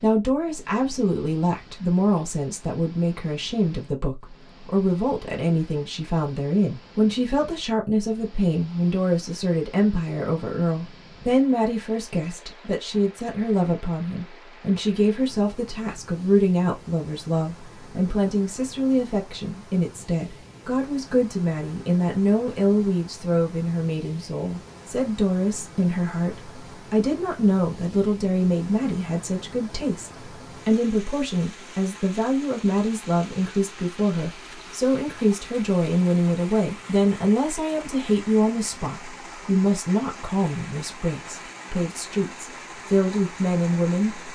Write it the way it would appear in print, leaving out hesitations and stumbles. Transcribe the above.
Now Doris absolutely lacked the moral sense that would make her ashamed of the book, or revolt at anything she found therein. When she felt the sharpness of the pain when Doris asserted empire over Earl, then Mattie first guessed that she had set her love upon him, and she gave herself the task of rooting out lover's love, and planting sisterly affection in its stead. God was good to Mattie in that no ill weeds throve in her maiden soul. Said Doris in her heart, I did not know that little dairy-maid Mattie had such good taste. And in proportion as the value of Mattie's love increased before her, so increased her joy in winning it away. Then, unless I am to hate you on the spot, you must not call me Miss Briggs. Paved streets, filled with men and women,